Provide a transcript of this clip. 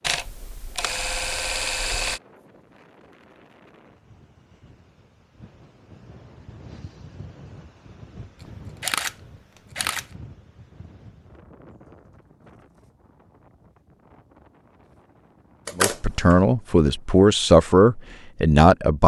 Most paternal for this poor sufferer, and not a